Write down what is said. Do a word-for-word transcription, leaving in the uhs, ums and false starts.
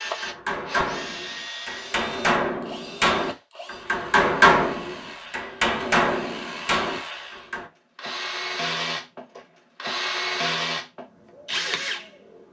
(no speech)